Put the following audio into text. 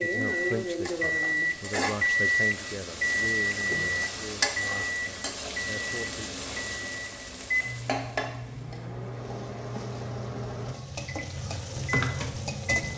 It's not French this time. With a rush, they came together. Real rush. They're 4 feet apart.